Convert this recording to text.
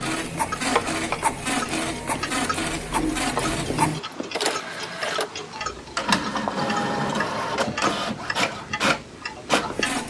(no speech)